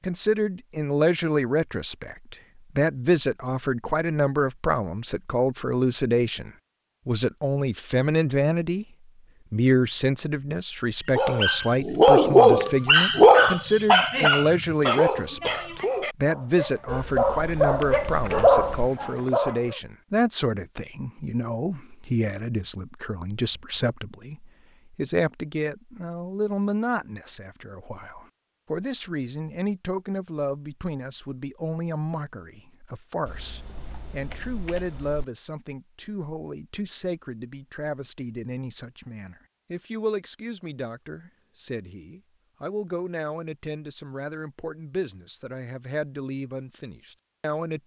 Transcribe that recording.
Considered in leisurely retrospect, that visit offered quite a number of problems that called for elucidation. Was it only feminine vanity? Mere sensitiveness respecting a slight personal disfigurement? Considered in leisurely retrospect, that visit offered quite a number of problems that called for elucidation. That sort of thing, he added, his lip curling just perceptibly, is apt to get a little monotonous after a while. For this reason, any token of love between us would be only a mockery, a farce. And true wedded love is something too holy, too sacred to be travestied in any such manner. "If you will excuse me, doctor," said he, "I will go now and attend to some rather important business that I have had to leave unfinished."